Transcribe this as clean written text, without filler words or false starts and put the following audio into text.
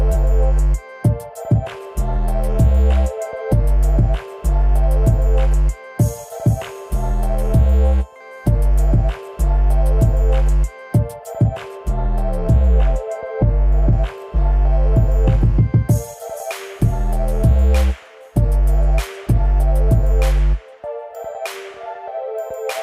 (no speech)